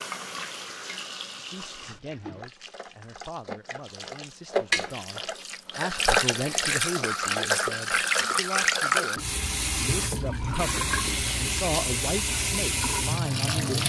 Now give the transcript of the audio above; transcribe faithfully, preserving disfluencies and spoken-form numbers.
East again, Howard, and her father, mother, and sisters were gone, Asphodel went to the Hayward tree and said, he locked the door, lifted up the cover, and saw a white snake lying on the wood.